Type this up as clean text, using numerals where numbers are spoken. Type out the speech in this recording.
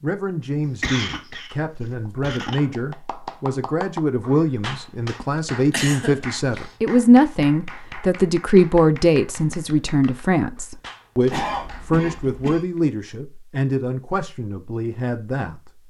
Reverend James Dean, Captain and Brevet Major, was a graduate of Williams in the class of 1857. It was nothing that the decree bore date since his return to France, which, furnished with worthy leadership, and it unquestionably had that.